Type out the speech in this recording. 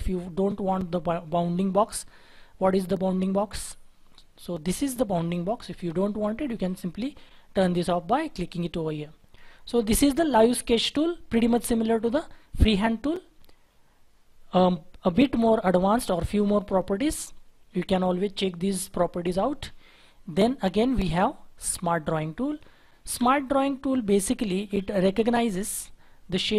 if you don't want the bounding box. What is the bounding box? So this is the bounding box. If you don't want it, you can simply turn this off by clicking it over here. So this is the live sketch tool, pretty much similar to the freehand tool, a bit more advanced or few more properties. You can always check these properties out. Then again we have smart drawing tool. Smart drawing tool, basically it recognizes the shape